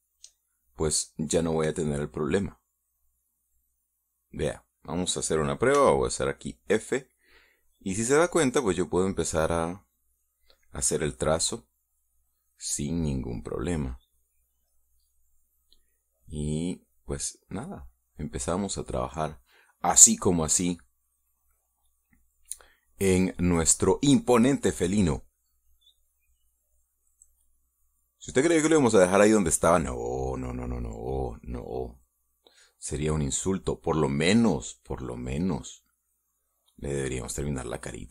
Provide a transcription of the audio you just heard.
pues ya no voy a tener el problema. Vea, vamos a hacer una prueba. Voy a hacer aquí F. Y si se da cuenta, pues yo puedo empezar a hacer el trazo sin ningún problema. Y pues nada, empezamos a trabajar así como así en nuestro imponente felino. Si usted cree que lo íbamos a dejar ahí donde estaba, no. Sería un insulto. Por lo menos le deberíamos terminar la carita.